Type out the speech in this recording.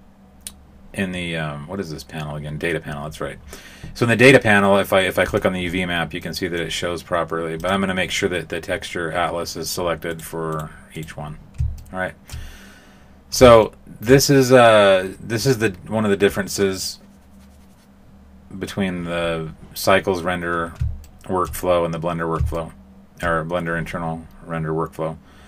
what is this panel again? Data panel, that's right. So in the data panel, if I click on the UV map, you can see that it shows properly, but I'm going to make sure that the texture atlas is selected for each one. All right. So this is one of the differences between the Cycles render workflow and the Blender workflow, or Blender internal render workflow.